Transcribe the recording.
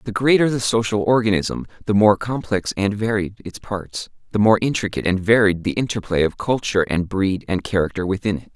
The greater the social organism, the more complex and varied its parts, the more intricate and varied the interplay of culture and breed and character within it.